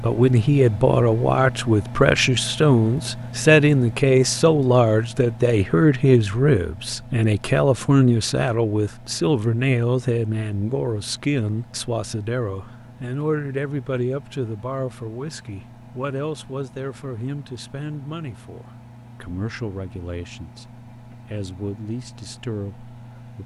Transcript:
But when he had bought a watch with precious stones set in the case so large that they hurt his ribs, and a California saddle with silver nails and Angora skin, suasadero, and ordered everybody up to the bar for whiskey, what else was there for him to spend money for? Commercial regulations, as would least disturb the